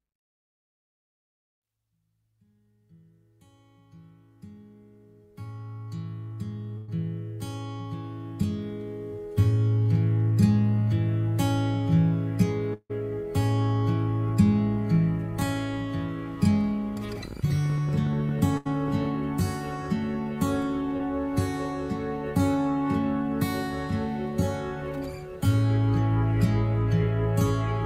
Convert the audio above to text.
(no speech)